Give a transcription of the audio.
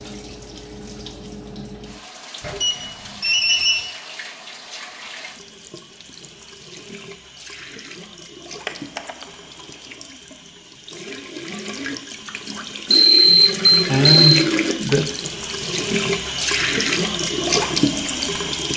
(no speech)